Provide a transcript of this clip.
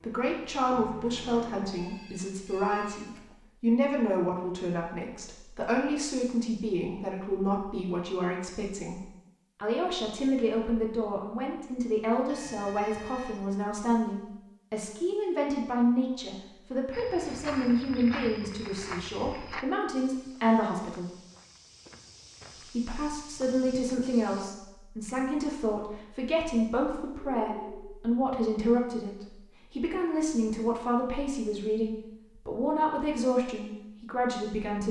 The great charm of bushveld hunting is its variety. You never know what will turn up next, the only certainty being that it will not be what you are expecting. Alyosha timidly opened the door and went into the elder's cell where his coffin was now standing. A scheme invented by nature for the purpose of sending human beings to the seashore, the mountains, and the hospital. He passed suddenly to something else and sank into thought, forgetting both the prayer and what had interrupted it. He began listening to what Father Pacey was reading, but worn out with exhaustion, he gradually began to